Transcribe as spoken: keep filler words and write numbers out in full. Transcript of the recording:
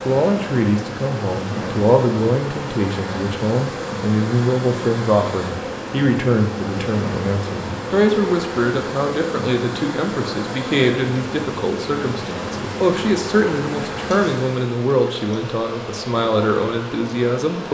To all entreaties to come home, to all the glowing temptations which home and innumerable friends offered, he returned the determined answer. Stories were whispered of how differently the two empresses behaved in these difficult circumstances. "Oh, she is certainly the most charming woman in the world," she went on with a smile at her own enthusiasm.